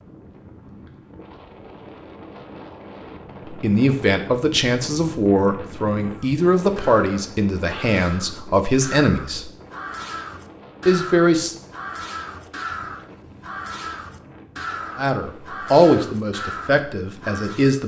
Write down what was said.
In the event of the chances of war, throwing either of the parties into the hands of his enemies is very latter, always the most effective as it is the